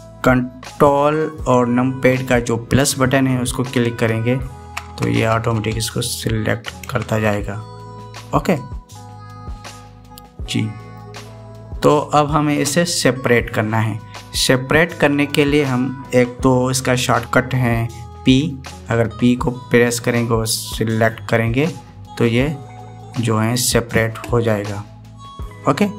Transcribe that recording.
Control और numpad का जो प्लस बटन है उसको क्लिक करेंगे तो ये ऑटोमेटिक इसको सिलेक्ट करता जाएगा। ओके जी, तो अब हमें इसे सेपरेट करना है। सेपरेट करने के लिए हम एक तो इसका शॉर्टकट है P, अगर P को प्रेस करेंगे और सिलेक्ट करेंगे तो ये जो है सेपरेट हो जाएगा। ओके